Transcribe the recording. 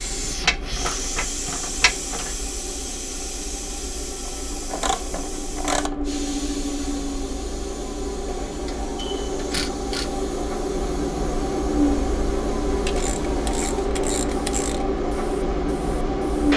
(no speech)